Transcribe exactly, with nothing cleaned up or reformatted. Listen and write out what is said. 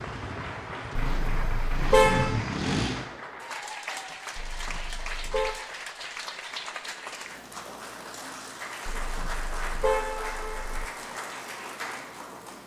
(no speech)